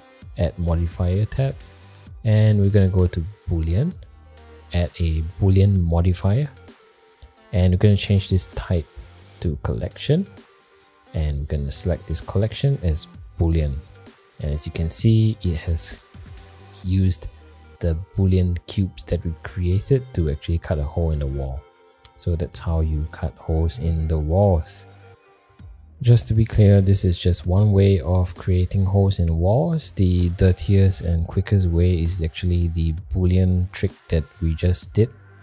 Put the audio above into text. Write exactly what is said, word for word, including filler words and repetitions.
add modifier tab, and we're going to go to Boolean, add a Boolean modifier, and we're going to change this type to collection, and we're going to select this collection as Boolean. And as you can see, it has used the Boolean cubes that we created to actually cut a hole in the wall. So that's how you cut holes in the walls. Just to be clear, this is just one way of creating holes in walls. The dirtiest and quickest way is actually the Boolean trick that we just did.